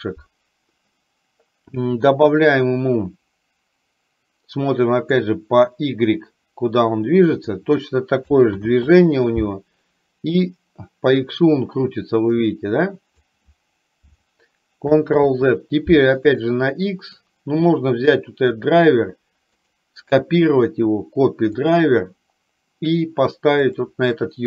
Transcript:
Добавляем ему, смотрим опять же по Y, куда он движется. Точно такое же движение у него. И по X он крутится, вы видите, да? Ctrl-Z. Теперь опять же на X. Ну, можно взять вот этот драйвер, скопировать его, копи драйвер и поставить вот на этот